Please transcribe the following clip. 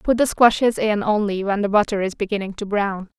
Put the squashes in only when the butter is beginning to brown.